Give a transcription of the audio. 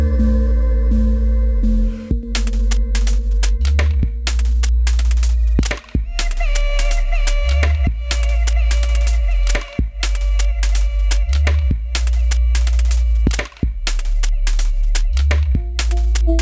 (no speech)